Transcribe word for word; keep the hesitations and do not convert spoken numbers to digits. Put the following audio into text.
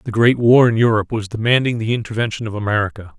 The Great War in Europe was demanding the intervention of America.